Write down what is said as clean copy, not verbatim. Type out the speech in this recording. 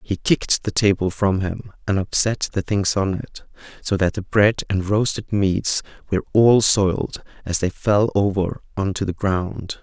He kicked the table from him and upset the things on it, so that the bread and roasted meats were all soiled as they fell over onto the ground.